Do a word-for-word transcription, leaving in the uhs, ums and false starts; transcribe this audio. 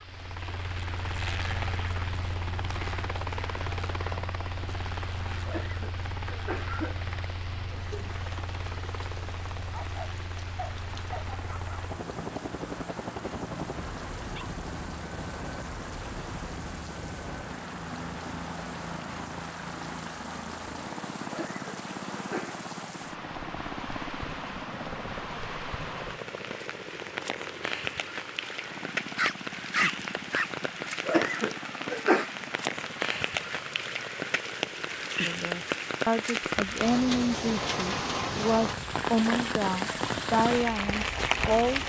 The largest of animal creatures was Omega Diana, called